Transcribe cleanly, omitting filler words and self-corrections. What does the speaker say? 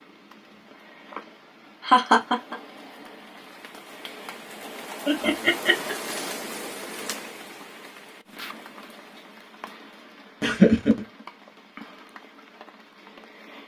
(no speech)